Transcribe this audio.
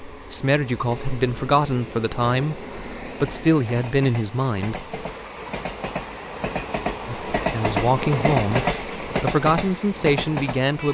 Smerdyakoff had been forgotten for the time, but still he had been in his mind, and was walking home. The forgotten sensation began to